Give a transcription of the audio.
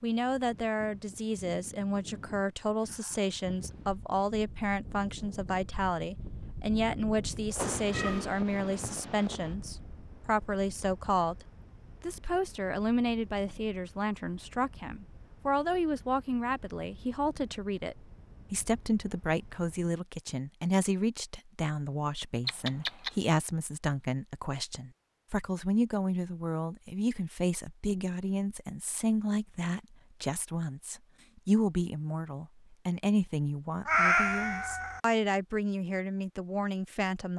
We know that there are diseases in which occur total cessations of all the apparent functions of vitality, and yet in which these cessations are merely suspensions, properly so called. This poster, illuminated by the theater's lantern, struck him, for although he was walking rapidly, he halted to read it. He stepped into the bright, cozy little kitchen, and as he reached down the wash basin, he asked Mrs. Duncan a question. Freckles, when you go into the world, if you can face a big audience and sing like that just once, you will be immortal, and anything you want will be yours. Why did I bring you here to meet the warning phantom